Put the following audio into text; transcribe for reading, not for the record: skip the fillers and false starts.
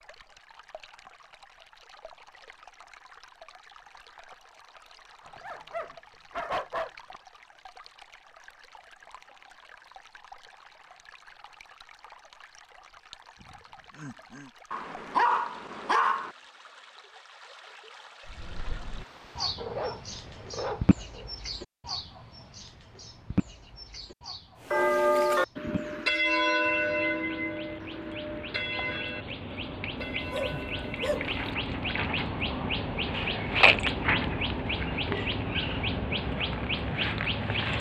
(no speech)